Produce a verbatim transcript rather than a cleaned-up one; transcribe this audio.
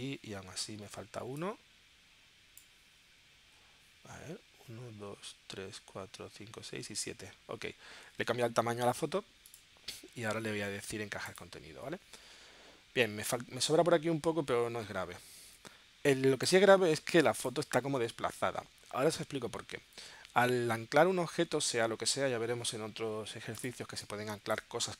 Y, y aún así me falta uno. A ver, uno, dos, tres, cuatro, cinco, seis y siete. Ok, le he cambiado el tamaño a la foto y ahora le voy a decir encajar contenido, ¿vale? Bien, me, me sobra por aquí un poco, pero no es grave. El, lo que sí es grave es que la foto está como desplazada. Ahora os explico por qué. Al anclar un objeto, sea lo que sea, ya veremos en otros ejercicios que se pueden anclar cosas